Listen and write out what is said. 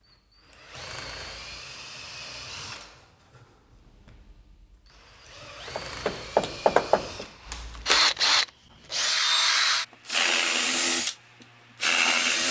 (no speech)